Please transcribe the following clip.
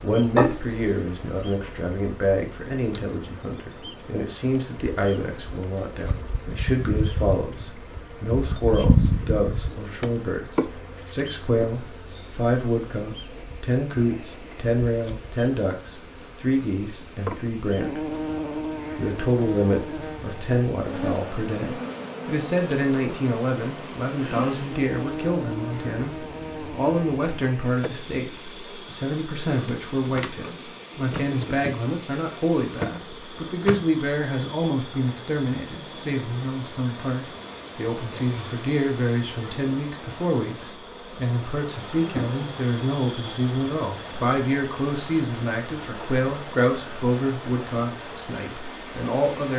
1 myth per year is not an extravagant bag for any intelligent hunter, and it seems that the ibex will not down. They should be as follows: no squirrels, doves, or shorebirds, 6 quail, 5 woodcock, 10 coots, 10 rail, 10 ducks, 3 geese, and 3 brant, with a total limit of 10 waterfowl per day. It is said that in 1911, 11,000 deer were killed in Montana, all in the western part of the state, 70% of which were whitetails. Montana's bag limits are not wholly bad, but the grizzly bear has almost been exterminated, save in Yellowstone Park. The open season for deer varies from 10 weeks to 4 weeks, and in parts of 3 counties there is no open season at all. 5-year closed seasons inactive for quail, grouse, plover, woodcock, snipe, and all other